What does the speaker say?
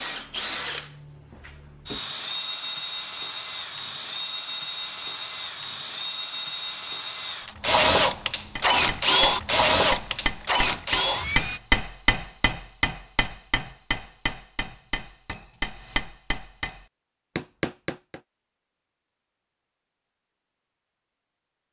(no speech)